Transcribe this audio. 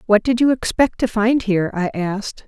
"What did you expect to find here?" I asked.